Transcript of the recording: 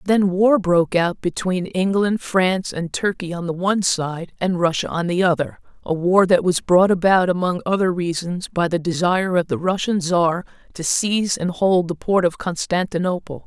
Then war broke out between England, France, and Turkey on the one side and Russia on the other, a war that was brought about, among other reasons, by the desire of the Russian Tsar to seize and hold the port of Constantinople.